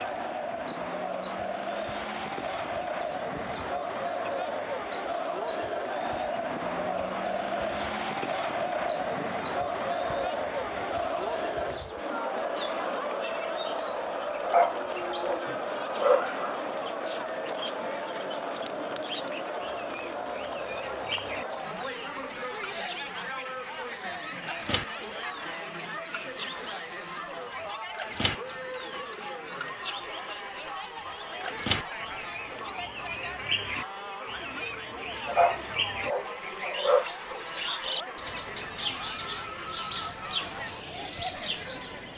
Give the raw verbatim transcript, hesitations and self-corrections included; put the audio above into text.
(no speech)